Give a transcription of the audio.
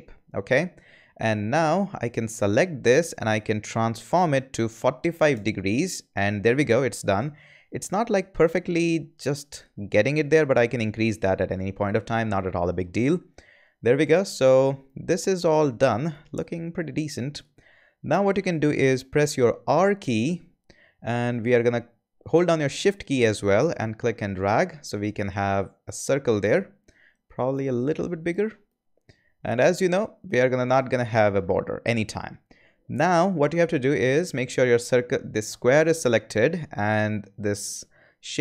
Okay, and now I can select this and I can transform it to 45 degrees, and there we go, it's done. It's not like perfectly just getting it there, but I can increase that at any point of time, not at all a big deal. There we go. So this is all done, looking pretty decent. Now what you can do is press your R key, and we are gonna hold down your Shift key as well and click and drag, so we can have a circle there, probably a little bit bigger. And as you know, we are not gonna have a border anytime. Now what you have to do is make sure your circle, this square is selected and this